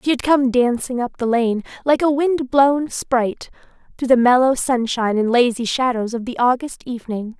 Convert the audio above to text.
You'd come dancing up the lane like a wind-blown sprite through the mellow sunshine and lazy shadows of the August evening.